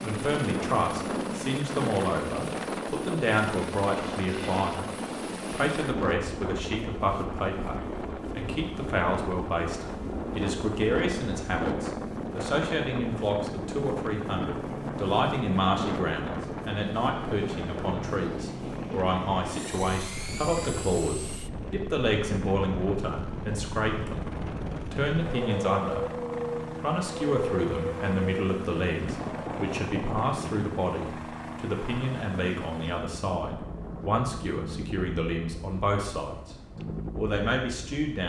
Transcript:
When firmly trussed, singe them all over, put them down to a bright clear fire. Paper the breast with a sheet of buttered paper and keep the fowls well basted. It is gregarious in its habits, associating in flocks of 200 or 300, delighting in marshy grounds, and at night perching upon trees or on high situations. Cut off the claws, dip the legs in boiling water and scrape them. Turn the pinions under, run a skewer through them and the middle of the legs, which should be passed through the body, to the pinion and leg on the other side, one skewer securing the limbs on both sides. Or they may be stewed down